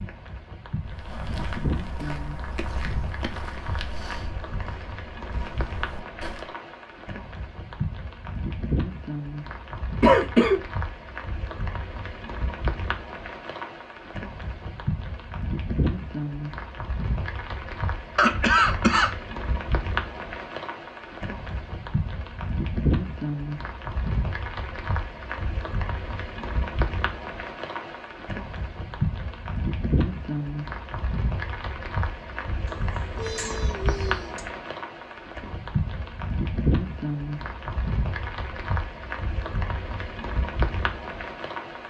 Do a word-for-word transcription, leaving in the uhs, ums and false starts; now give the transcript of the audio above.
(no speech)